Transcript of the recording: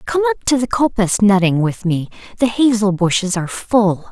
Come up to the coppice nutting with me. The hazel bushes are full.